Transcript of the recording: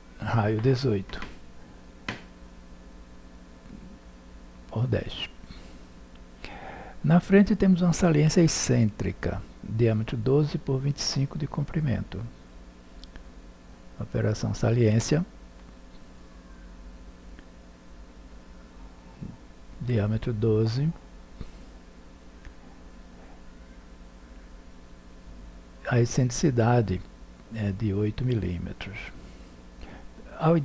raio 18 por 10. Na frente temos uma saliência excêntrica, diâmetro 12 por 25 de comprimento. Operação saliência, diâmetro 12, a excentricidade é de 8 milímetros.